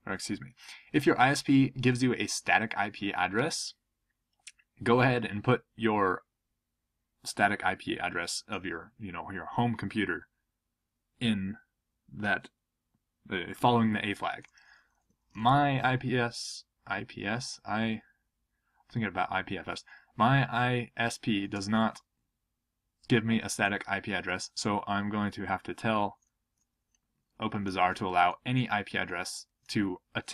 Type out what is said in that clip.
if your ISP gives you a static IP address, go ahead and put your static IP address of your home computer in that, following the A flag. My IPFS, my ISP does not give me a static IP address, so I'm going to have to tell OpenBazaar to allow any IP address to